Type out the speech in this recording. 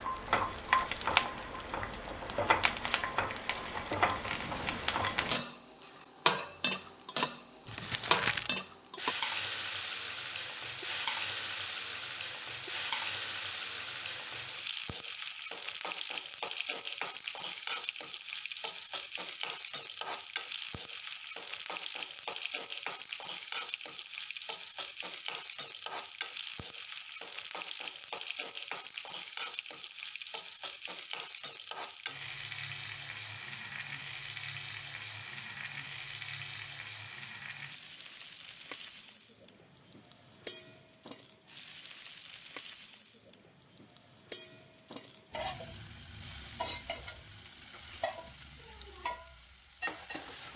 (no speech)